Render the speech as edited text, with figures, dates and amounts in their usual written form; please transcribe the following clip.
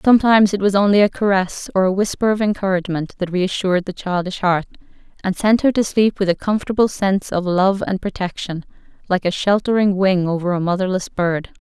Sometimes it was only a caress or a whisper of encouragement that reassured the childish heart and sent her to sleep with a comfortable sense of love and protection, like a sheltering wing over a motherless bird.